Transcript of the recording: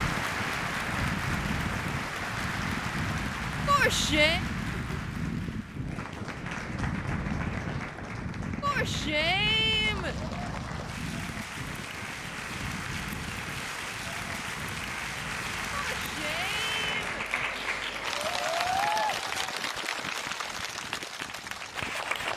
Horseshit! For shame! For shame!